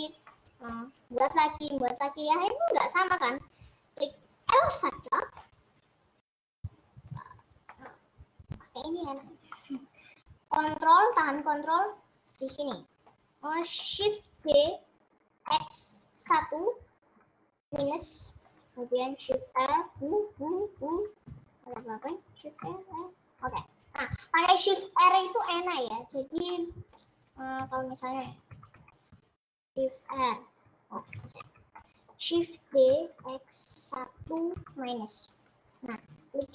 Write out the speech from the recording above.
buat lagi ya, ini nggak sama kan, klik L saja. Pakai ini enak. Kontrol, tahan kontrol di sini. Shift D X1 minus, kemudian Shift R Shift R. Oke. Nah, pakai Shift R itu enak ya. Jadi kalau misalnya Shift R, Shift D X1 minus. Nah, klik